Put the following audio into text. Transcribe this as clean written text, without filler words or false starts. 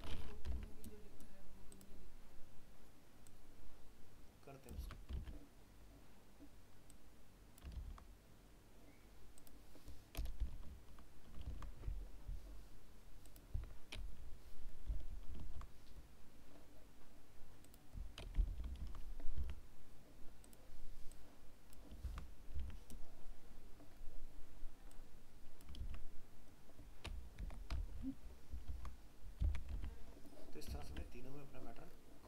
करते हैं उसको। इस तरह से तीनों में अपना मैटर